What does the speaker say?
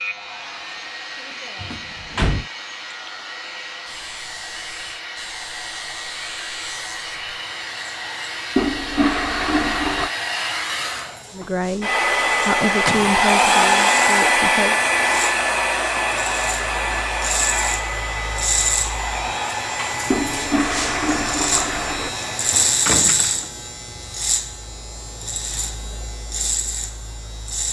The grey, that other two imposable